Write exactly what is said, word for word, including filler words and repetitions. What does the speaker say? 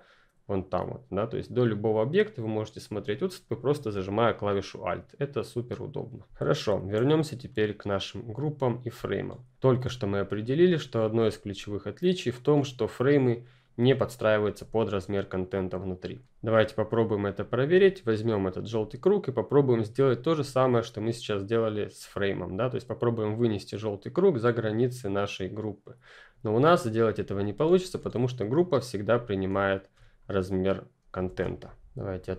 вон там вот, да, то есть до любого объекта вы можете смотреть отступы, просто зажимая клавишу Alt. Это супер удобно. Хорошо, вернемся теперь к нашим группам и фреймам. Только что мы определили, что одно из ключевых отличий в том, что фреймы не подстраиваются под размер контента внутри. Давайте попробуем это проверить. Возьмем этот желтый круг и попробуем сделать то же самое, что мы сейчас сделали с фреймом, да, то есть попробуем вынести желтый круг за границы нашей группы. Но у нас сделать этого не получится, потому что группа всегда принимает размер контента. Давайте